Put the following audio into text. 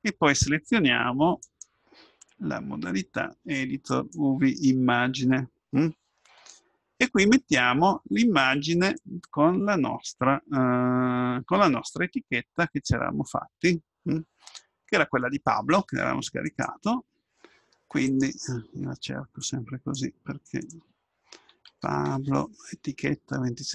e poi selezioniamo la modalità Editor UV Immagine. E qui mettiamo l'immagine con la nostra etichetta che ci eravamo fatti, che era quella di Pablo, che avevamo scaricato. Quindi io la cerco sempre così, perché Pablo, etichetta 26.